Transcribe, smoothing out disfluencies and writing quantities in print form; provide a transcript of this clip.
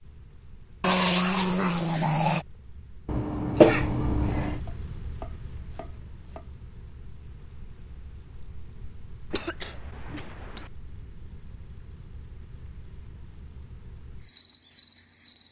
(no speech)